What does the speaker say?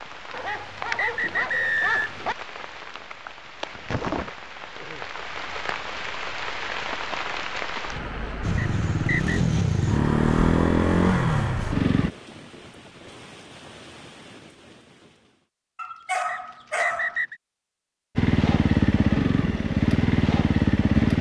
(no speech)